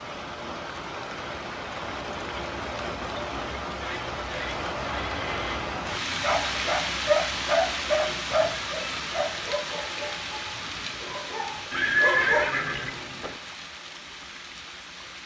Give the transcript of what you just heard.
(no speech)